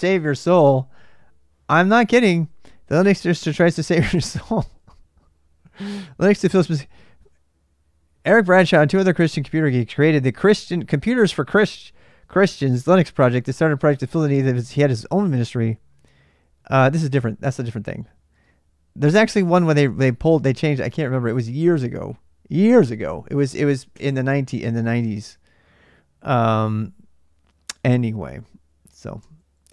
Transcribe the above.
save your soul. I'm not kidding. The Linux distro tries to save your soul. Linux to feel specific. Eric Bradshaw and 2 other Christian computer geeks created the Christian Computers for Christians Linux project. They started a project to fill the need that he had his own ministry. This is different. That's a different thing. There's actually one where they changed. I can't remember. It was years ago. It was in the 90s. Anyway, so